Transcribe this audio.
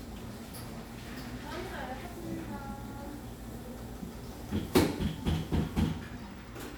(no speech)